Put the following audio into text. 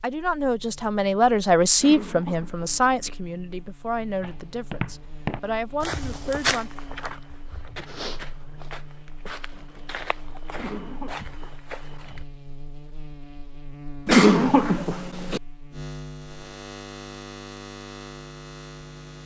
I do not know just how many letters I received from him from the science community before I noted the difference, but I have one from the third month.